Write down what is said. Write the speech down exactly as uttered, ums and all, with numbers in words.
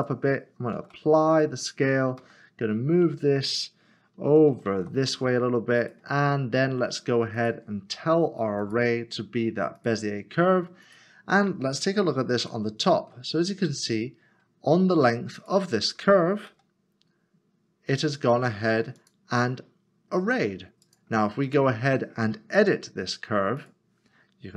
up a bit. I'm going to apply the scale, going to move this over this way a little bit, and then let's go ahead and tell our array to be that Bezier curve. And let's take a look at this on the top. So as you can see, on the length of this curve, it has gone ahead and arrayed. Now if we go ahead and edit this curve,